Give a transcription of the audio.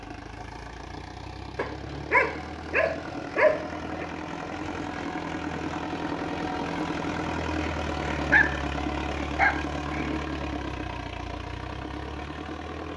(no speech)